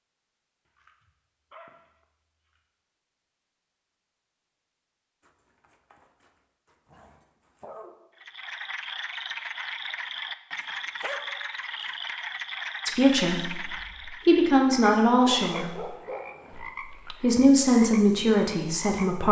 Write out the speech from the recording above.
Future, he becomes not at all sure. His new sense of maturity set him apart